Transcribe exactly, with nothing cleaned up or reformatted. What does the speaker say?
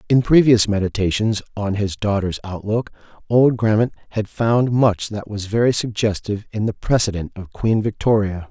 In previous meditations on his daughter's outlook, old Grammont had found much that was very suggestive in the precedent of Queen Victoria.